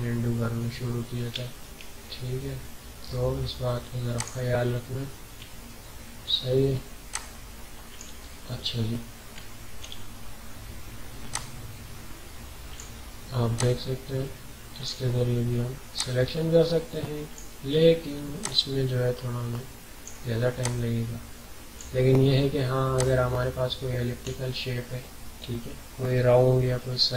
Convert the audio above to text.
Window करनी शुरू किया था। ठीक है, तो इस बात का ज़रा ख्याल रखना। सही है। अच्छा जी, आप देख सकते हैं इसके ज़रिए भी हम सिलेक्शन कर सकते हैं, लेकिन इसमें जो है थोड़ा हमें ज़्यादा टाइम लगेगा। लेकिन यह है कि हाँ, अगर हमारे पास कोई एलिप्टिकल शेप है, ठीक है, कोई राउंड या कोई